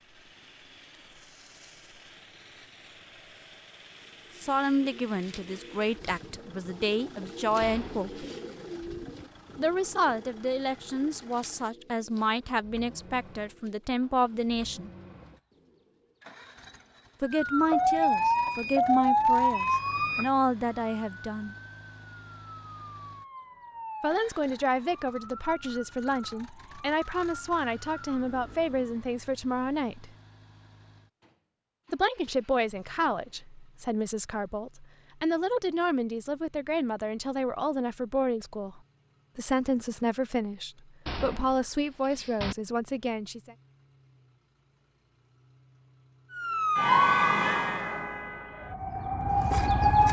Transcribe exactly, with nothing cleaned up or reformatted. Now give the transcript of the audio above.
Solemnly given to this great act was a day of joy and hope. The result of the elections was such as might have been expected from the temper of the nation. Forget my tears, forget my prayers, and all that I have done. Felon's going to drive Vic over to the Partridges for luncheon, and I promised Swan I'd talk to him about favors and things for tomorrow night. The Blankenship boy is in college, said Missus Carbolt, and the little de Normandys live with their grandmother until they were old enough for boarding school. The sentence was never finished, but Paula's sweet voice rose as once again she said,